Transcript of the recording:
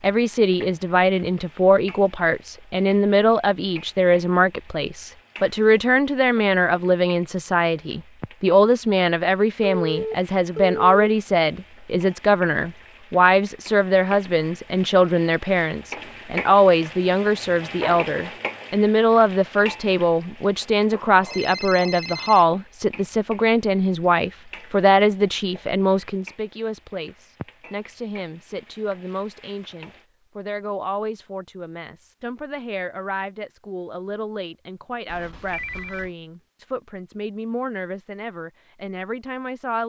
Every city is divided into 4 equal parts, and in the middle of each there is a marketplace. But to return to their manner of living in society. The oldest man of every family, as has been already said, is its governor. Wives serve their husbands, and children their parents, and always the younger serves the elder. In the middle of the first table, which stands across the upper end of the hall, sit the Syphogrant and his wife, for that is the chief and most conspicuous place. Next to him sit 2 of the most ancient, for there go always 4 to a mess. Stumper the Hare arrived at school a little late and quite out of breath from hurrying. His footprints made me more nervous than ever, and every time I saw a